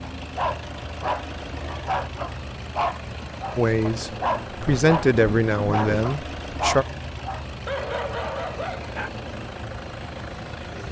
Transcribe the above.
ways presented every now and then.